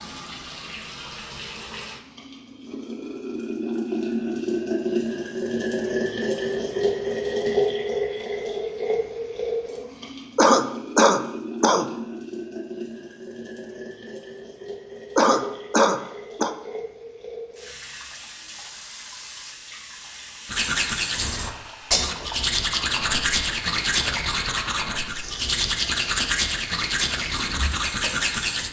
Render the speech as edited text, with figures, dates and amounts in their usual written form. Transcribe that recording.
(no speech)